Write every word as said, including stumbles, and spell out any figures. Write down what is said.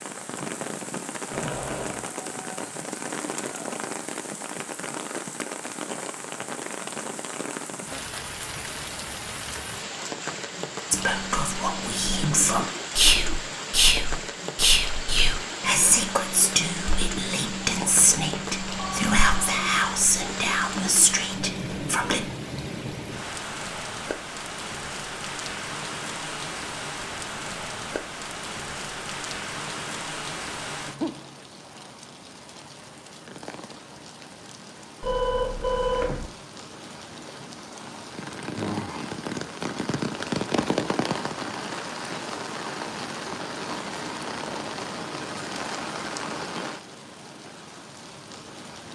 Spoke of what we heard from Q, Q, Q, Q. As secrets do, it leaked and snaked throughout the house and down the street. From the